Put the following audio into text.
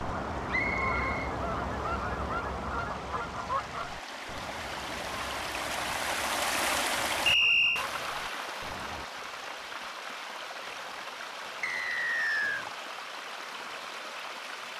(no speech)